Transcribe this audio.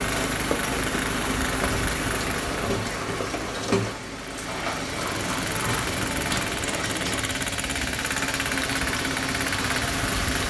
(no speech)